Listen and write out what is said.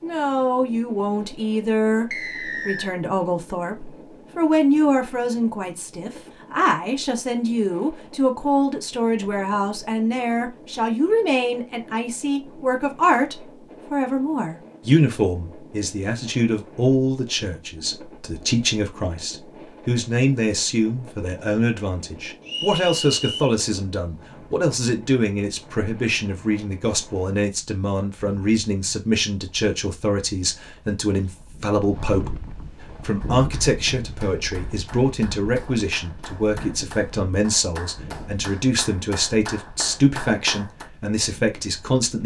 No, you won't either, returned Oglethorpe. For when you are frozen quite stiff, I shall send you to a cold storage warehouse, and there shall you remain an icy work of art forevermore. Uniform is the attitude of all the churches to the teaching of Christ, whose name they assume for their own advantage. What else has Catholicism done? What else is it doing in its prohibition of reading the Gospel and in its demand for unreasoning submission to church authorities and to an infallible Pope? From architecture to poetry is brought into requisition to work its effect on men's souls and to reduce them to a state of stupefaction, and this effect is constantly